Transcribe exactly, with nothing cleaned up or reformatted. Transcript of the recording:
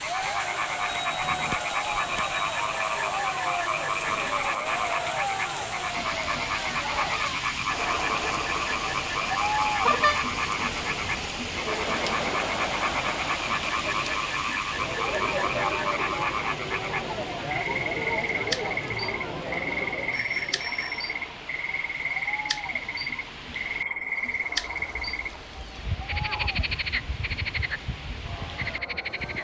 (no speech)